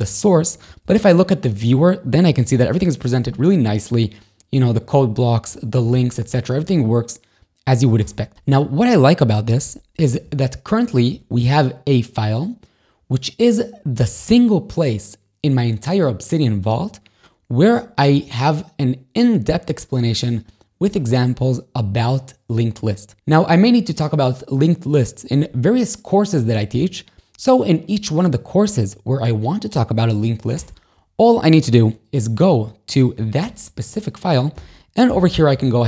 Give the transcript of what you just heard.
the source. But if I look at the viewer, then I can see that everything is presented really nicely. You know, the code blocks, the links, etc. Everything works as you would expect. Now, what I like about this is that currently we have a file, which is the single place in my entire Obsidian vault where I have an in-depth explanation with examples about linked lists. Now, I may need to talk about linked lists in various courses that I teach. So in each one of the courses where I want to talk about a linked list, all I need to do is go to that specific file, and over here I can go